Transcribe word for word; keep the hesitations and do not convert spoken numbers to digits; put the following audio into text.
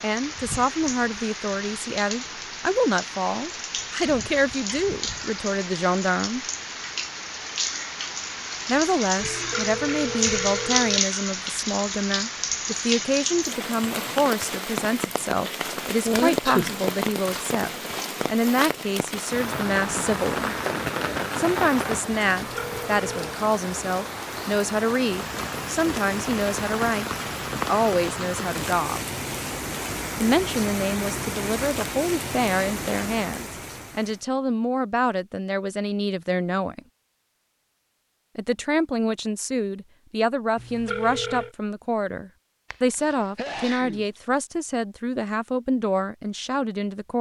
And, to soften the heart of the authorities, he added, "I will not fall." "I don't care if you do," retorted the gendarme. Nevertheless, whatever may be the Voltairianism of the small gamin, if the occasion to become a chorister presents itself, it is quite possible that he will accept, and in that case he serves the mass civilly. Sometimes this gnat, that is what he calls himself, knows how to read. Sometimes he knows how to write. He always knows how to daub. To mention the name was to deliver the whole affair into their hands, and to tell them more about it than there was any need of their knowing. At the trampling which ensued, the other ruffians rushed up from the corridor. They set off. Thénardier thrust his head through the half-open door and shouted into the corridor.